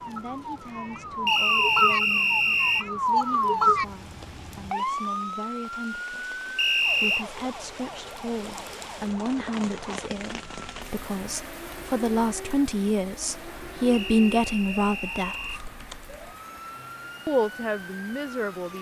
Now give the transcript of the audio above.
And then he turns to an old grey man who is leaning on his staff and listening very attentively, with his head stretched forward and one hand at his ear, because, for the last 20 years, he had been getting rather deaf. Fools have been miserable